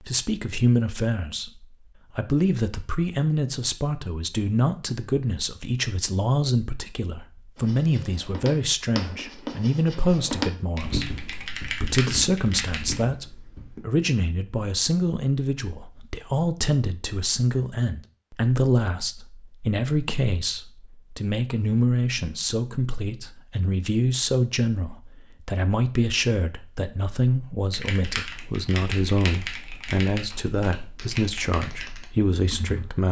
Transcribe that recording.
To speak of human affairs, I believe that the preeminence of Sparta was due not to the goodness of each of its laws in particular, for many of these were very strange, and even opposed to good morals, but to the circumstance that, originated by a single individual, they all tended to a single end, and the last, in every case, to make enumeration so complete and reviews so general that I might be assured that nothing was omitted. Was not his own, and as to that business charge, he was a strict master.